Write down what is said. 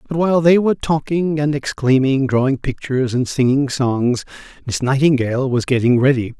But while they were talking and exclaiming, drawing pictures and singing songs, Miss Nightingale was getting ready.